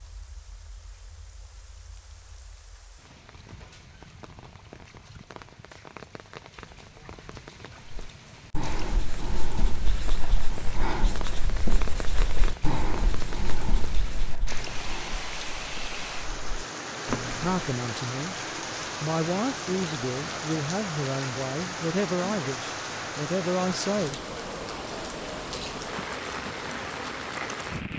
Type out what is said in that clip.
Malcolm answered me, "My wife, Ilsebil, will have her own way, whatever I wish, whatever I say."